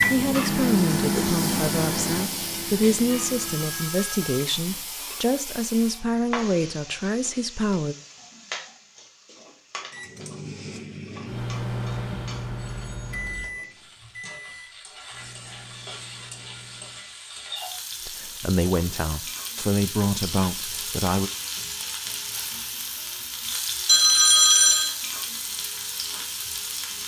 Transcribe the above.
He had experimented upon Barbarossa with his new system of investigation, just as an aspiring orator tries his power. And they went out, for they brought about that I would...